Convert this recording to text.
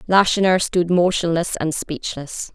Lacheneur stood motionless and speechless.